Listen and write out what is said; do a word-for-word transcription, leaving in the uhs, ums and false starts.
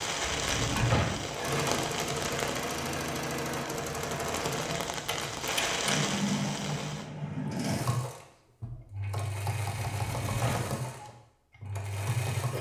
(no speech)